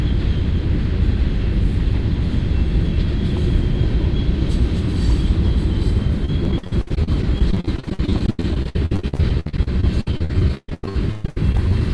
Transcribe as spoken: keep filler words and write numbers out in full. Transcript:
(no speech)